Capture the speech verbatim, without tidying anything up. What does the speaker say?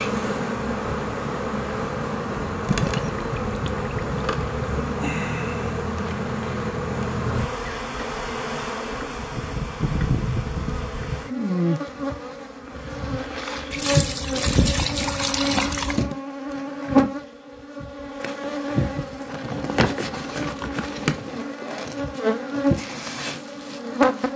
(no speech)